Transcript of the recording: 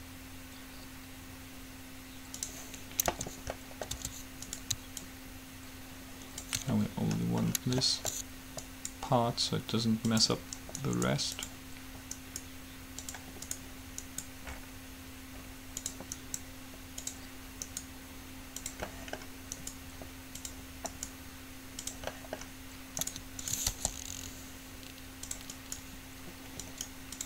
Now we only want this part so it doesn't mess up the rest.